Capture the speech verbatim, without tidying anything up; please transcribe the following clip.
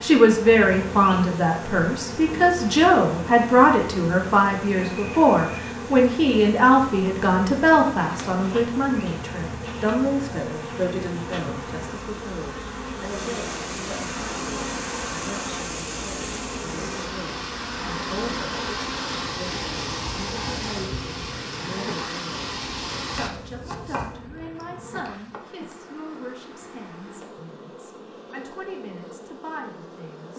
She was very fond of that purse because Joe had brought it to her five years before when he and Alfie had gone to Belfast on a Whit Monday trip. Dumplings fell, floated and fell, just as we heard. And again, and told her just daughter and my son kissed your worship's hands, and twenty minutes to buy the things.